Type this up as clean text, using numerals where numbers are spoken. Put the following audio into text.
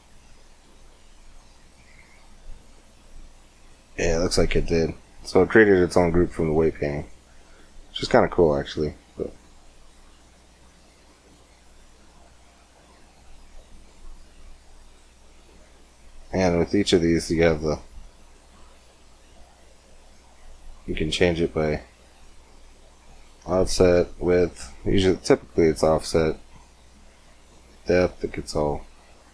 Yeah, it looks like it did. So it created its own group from the weight painting, which is kind of cool actually. But and with each of these you have you can change it by offset, width. Typically it's offset, depth. It gets all